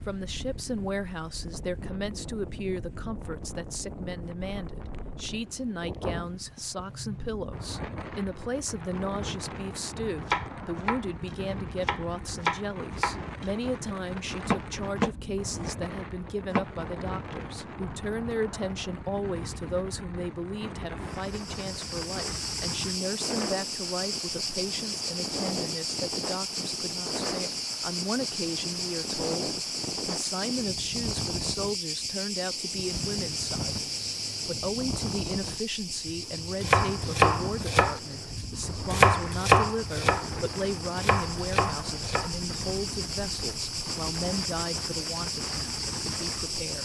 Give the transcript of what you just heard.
From the ships and warehouses there commenced to appear the comforts that sick men demanded: sheets and nightgowns, socks and pillows. In the place of the nauseous beef stew, the wounded began to get broths and jellies. Many a time she took charge of cases that had been given up by the doctors, who turned their attention always to those whom they believed had a fighting chance for life, and she nursed them back to life with a patience and a tenderness that the doctors could not spare. On one occasion, we are told, consignment of shoes for the soldiers turned out to be in women's sizes, but owing to the inefficiency and red tape of the War Department, the supplies were not delivered, but lay rotting in warehouses and in the holds of vessels, while men died for the want of them that could be prepared.